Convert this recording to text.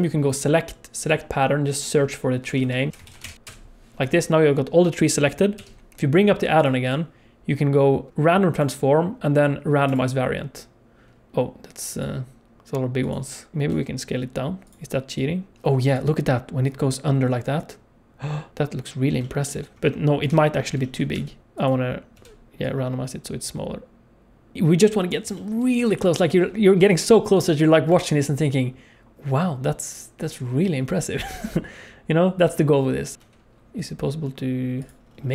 You can go select pattern, just search for the tree name. Like this, now you've got all the trees selected. If you bring up the add-on again, you can go random transform and then randomize variant. Oh, that's a lot of big ones. Maybe we can scale it down. Is that cheating? Oh yeah, look at that. When it goes under like that, that looks really impressive. But no, it might actually be too big. I want to, yeah, randomize it so it's smaller. We just want to get some really close. Like you're getting so close that you're like watching this and thinking, wow, that's really impressive. You know, that's the goal with this. Is it possible to